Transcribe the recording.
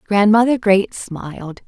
Grandmother Great smiled.